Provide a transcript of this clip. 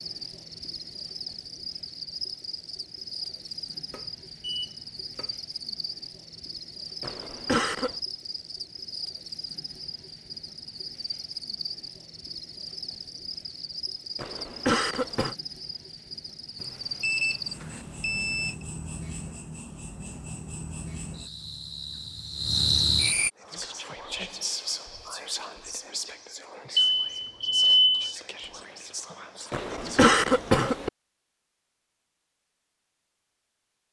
(no speech)